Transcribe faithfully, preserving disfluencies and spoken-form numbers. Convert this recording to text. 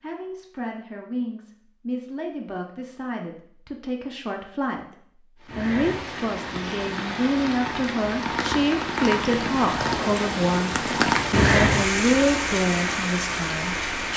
Having spread her wings, Miss Lady Bug decided to take a short flight, and with Buster gazing grinning after her, she flitted off overboard, like a lurid breath in the sky.